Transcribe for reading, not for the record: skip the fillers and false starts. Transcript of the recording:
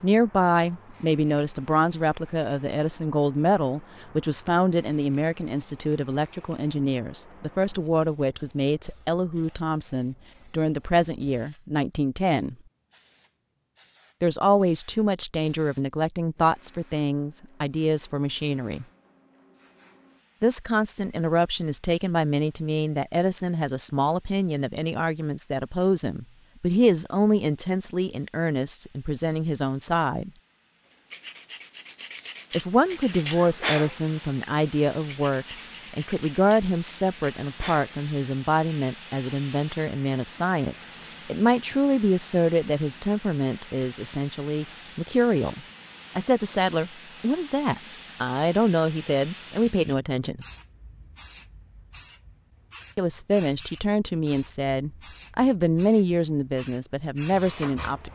Nearby may be noticed a bronze replica of the Edison Gold Medal, which was founded in the American Institute of Electrical Engineers, the first award of which was made to Elihu Thomson during the present year, 1910. There's always too much danger of neglecting thoughts for things, ideas for machinery. This constant interruption is taken by many to mean that Edison has a small opinion of any arguments that oppose him, but he is only intensely in earnest in presenting his own side. If one could divorce Edison from the idea of work, and could regard him separate and apart from his embodiment as an inventor and man of science, it might truly be asserted that his temperament is essentially mercurial. I said to Sadler, "What is that?" "I don't know," he said, and we paid no attention. When it was finished, he turned to me and said, "I have been many years in the business, but have never seen an optical